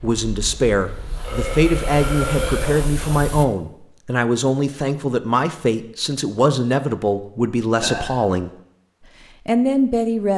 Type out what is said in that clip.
was in despair. The fate of Agnew had prepared me for my own, and I was only thankful that my fate, since it was inevitable, would be less appalling. And then Betty read